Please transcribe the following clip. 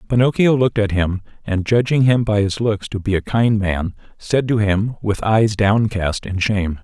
Pinocchio looked at him, and judging him by his looks to be a kind man, said to him, with eyes downcast in shame,